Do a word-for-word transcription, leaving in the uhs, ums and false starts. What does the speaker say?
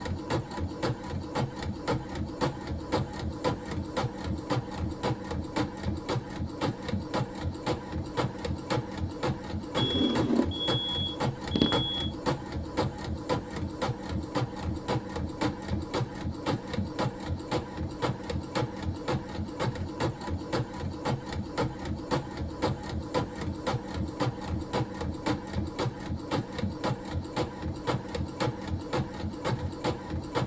(no speech)